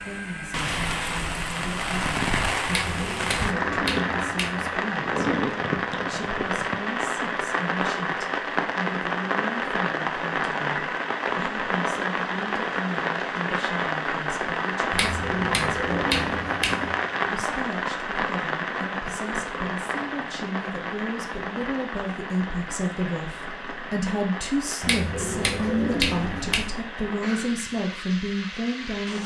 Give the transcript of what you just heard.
Of the roof, and had 2 slits set on the top to protect the rising smoke from being thrown down the